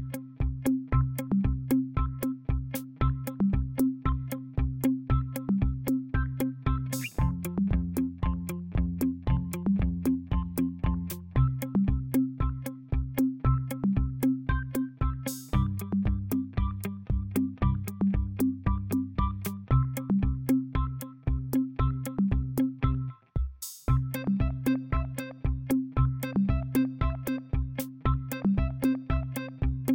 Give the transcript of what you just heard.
(no speech)